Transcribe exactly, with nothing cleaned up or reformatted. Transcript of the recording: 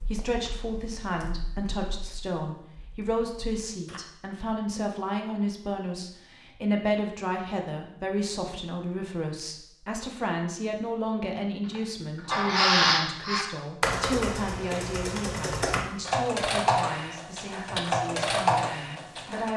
He stretched forth his hand and touched the stone. He rose to his seat and found himself lying on his burnous in a bed of dry heather, very soft and odoriferous. As to Franz, he had no longer any inducement to remain at Monte Cristo. The two had the idea he had, and two or three times the same fancy was come to him. But I